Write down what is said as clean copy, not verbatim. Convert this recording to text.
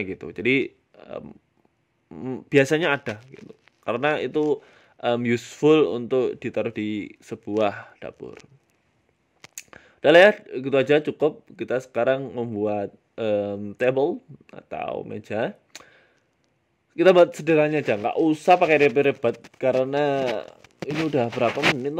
gitu. Jadi biasanya ada gitu. Karena itu useful untuk ditaruh di sebuah dapur. Udah lah ya, gitu aja cukup. Kita sekarang membuat table atau meja. Kita buat sederhananya aja, nggak usah pakai ribet-ribet karena ini udah berapa menit